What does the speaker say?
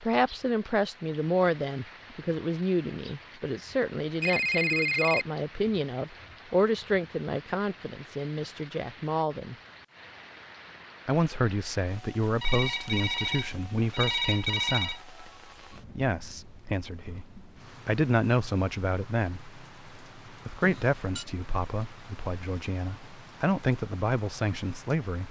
Perhaps it impressed me the more then, because it was new to me, but it certainly did not tend to exalt my opinion of, or to strengthen my confidence in, Mr. Jack Maldon. I once heard you say that you were opposed to the institution when you first came to the South. Yes, answered he. I did not know so much about it then. With great deference to you, Papa, replied Georgiana, I don't think that the Bible sanctions slavery,